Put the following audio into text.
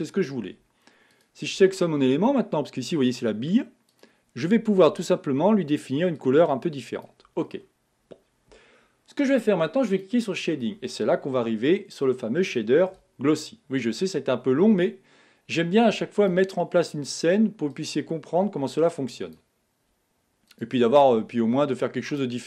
C'est ce que je voulais. Si je sélectionne mon élément maintenant, parce qu'ici, vous voyez, c'est la bille, je vais pouvoir tout simplement lui définir une couleur un peu différente. OK. Bon. Ce que je vais faire maintenant, je vais cliquer sur Shading. Et c'est là qu'on va arriver sur le fameux shader Glossy. Oui, je sais, c'est un peu long, mais j'aime bien à chaque fois mettre en place une scène pour que vous puissiez comprendre comment cela fonctionne. Et puis d'avoir, puis au moins de faire quelque chose de différent.